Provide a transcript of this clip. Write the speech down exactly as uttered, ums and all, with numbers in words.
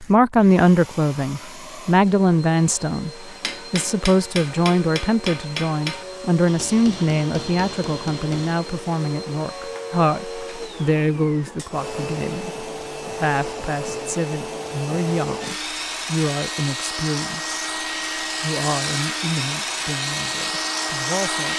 Mark on the underclothing. Magdalene Vanstone is supposed to have joined or attempted to join under an assumed name a theatrical company now performing at York. Hark, there goes the clock again. Half past seven. You are young. You are inexperienced. You are an imminent danger. You have also